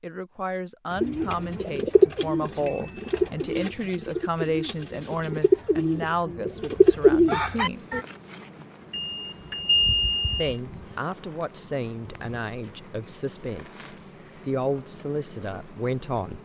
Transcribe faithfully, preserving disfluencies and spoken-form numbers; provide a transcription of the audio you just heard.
It requires uncommon taste to form a whole, and to introduce accommodations and ornaments analogous with the surrounding scene. Then, after what seemed an age of suspense, the old solicitor went on